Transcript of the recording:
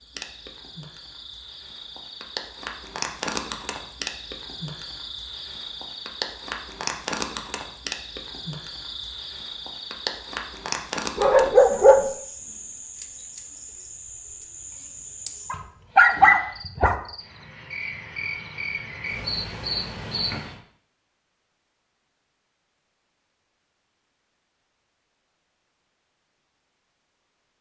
(no speech)